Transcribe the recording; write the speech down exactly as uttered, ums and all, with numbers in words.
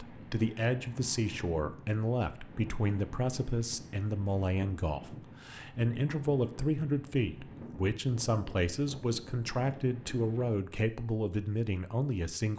to the edge of the seashore and left between the precipice and the Malayan Gulf, an interval of three hundred feet, which in some places was contracted to a road capable of admitting only a single